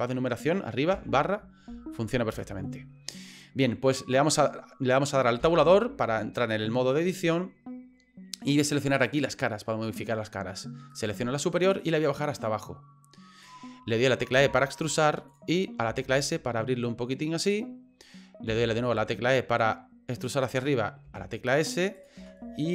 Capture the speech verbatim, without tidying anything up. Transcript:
Paz de numeración, arriba, barra, funciona perfectamente. Bien, pues le vamos a, le vamos a dar al tabulador para entrar en el modo de edición y de seleccionar aquí las caras, para modificar las caras. Selecciono la superior y la voy a bajar hasta abajo. Le doy a la tecla E para extrusar y a la tecla S para abrirlo un poquitín así. Le doy de nuevo a la tecla E para extrusar hacia arriba, a la tecla S y